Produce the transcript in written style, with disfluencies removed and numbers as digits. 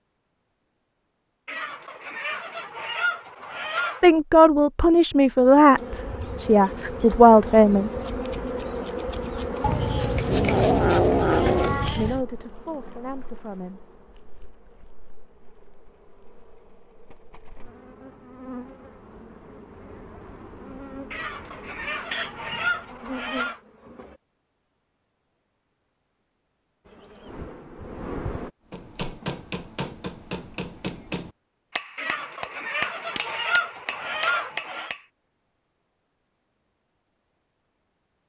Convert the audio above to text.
"Think God will punish me for that?" she asked with wild vehemence. In order to force an answer from him.